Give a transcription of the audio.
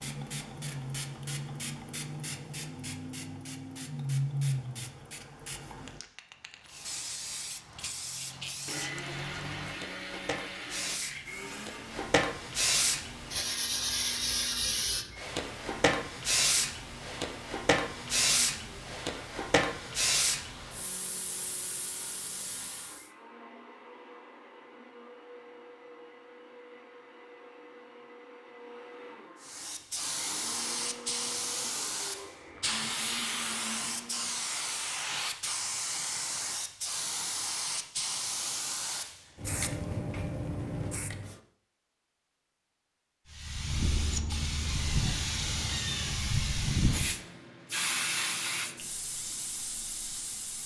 (no speech)